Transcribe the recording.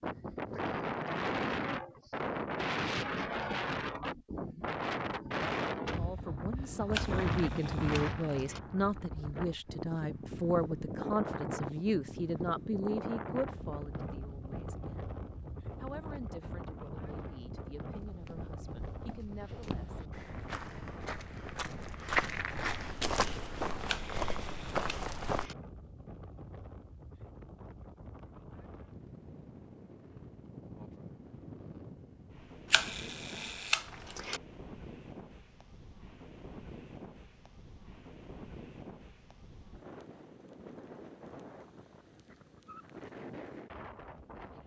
Fall for one solitary week into the old ways. Not that he wished to die, for with the confidence of youth he did not believe he could fall into the old ways again. However indifferent a woman may be to the opinion of her husband, he can nevertheless